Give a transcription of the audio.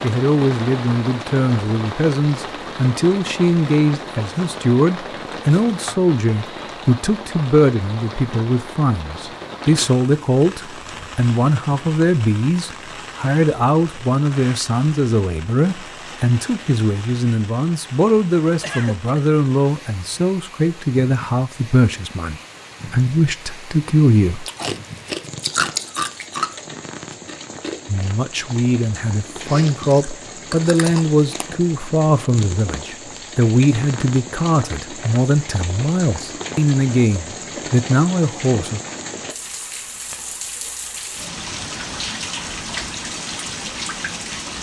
She had always lived on good terms with the peasants until she engaged as her steward an old soldier who took to burdening the people with fines. They sold a colt and one half of their bees, hired out one of their sons as a laborer, and took his wages in advance, borrowed the rest from a brother-in-law, and so scraped together half the purchase money, and wished to kill you. Much wheat and had a fine crop, but the land was too far from the village. The wheat had to be carted more than 10 miles. In and again, that now a horse